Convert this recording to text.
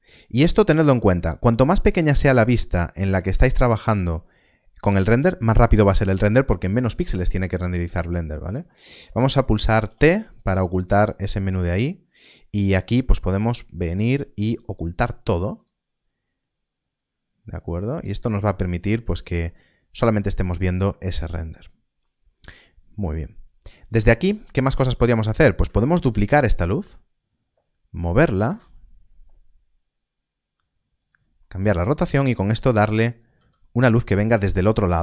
Y esto tenedlo en cuenta, cuanto más pequeña sea la vista en la que estáis trabajando con el render, más rápido va a ser el render porque en menos píxeles tiene que renderizar Blender, ¿vale? Vamos a pulsar T para ocultar ese menú de ahí y aquí pues podemos venir y ocultar todo, ¿de acuerdo? Y esto nos va a permitir pues que solamente estemos viendo ese render. Muy bien. Desde aquí, ¿qué más cosas podríamos hacer? Pues podemos duplicar esta luz, moverla, cambiar la rotación y con esto darle una luz que venga desde el otro lado.